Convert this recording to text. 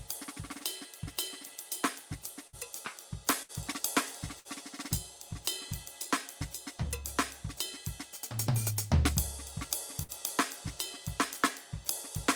(no speech)